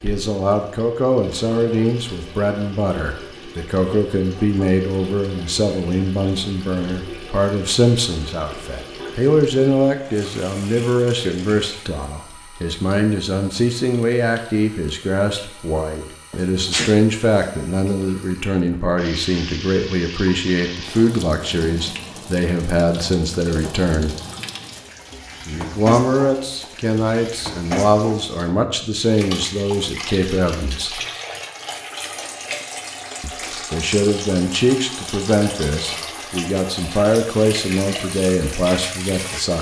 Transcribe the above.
is allowed cocoa and sardines with bread and butter. The cocoa can be made over in the acetylene Bunsen burner, part of Simpson's outfit. Taylor's intellect is omnivorous and versatile. His mind is unceasingly active, his grasp wide. It is a strange fact that none of the returning parties seem to greatly appreciate the food luxuries they have had since their return. Conglomerates, kenites, and lavels are much the same as those at Cape Evans. There should have been cheeks to prevent this. We got some fireclay cement today and plastered up the side.